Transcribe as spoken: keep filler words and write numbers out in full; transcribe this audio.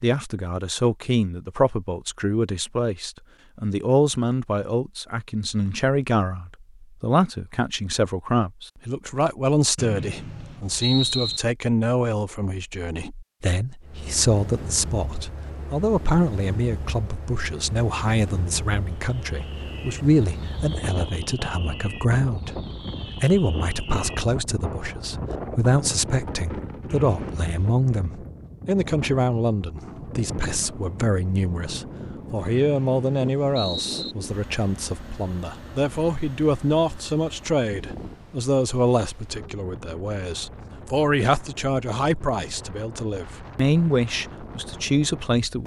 The afterguard are so keen that the proper boat's crew are displaced, and the oars manned by Oates, Atkinson and Cherry Garrard, the latter catching several crabs. He looked right well and sturdy, and seems to have taken no ill from his journey. Then he saw that the spot, although apparently a mere clump of bushes no higher than the surrounding country, was really an elevated hummock of ground. Anyone might have passed close to the bushes without suspecting that aught lay among them. In the country round London, these pests were very numerous, for here more than anywhere else was there a chance of plunder. Therefore he doeth not so much trade as those who are less particular with their wares, for he hath to charge a high price to be able to live. His main wish was to choose a place that